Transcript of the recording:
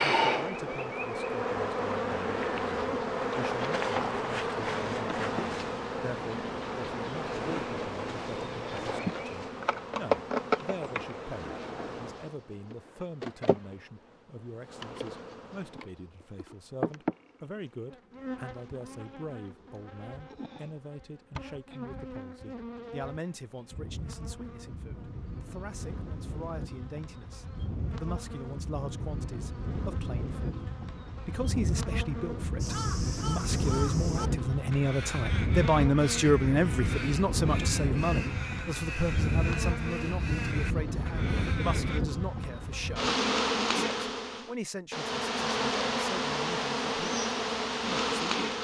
Been the firm determination of your Excellency's most obedient and faithful servant, a very good, and I dare say brave, old man, enervated and shaking with the palsy. The alimentive wants richness and sweetness in food. The thoracic wants variety and daintiness. The muscular wants large quantities of plain food. Because he is especially built for it, the muscular is more active than any other type. They're buying the most durable in everything. It's not so much to save money, as for the purpose of having something they do not need to be afraid to handle. The muscular does not care for show. Except when essential to the success of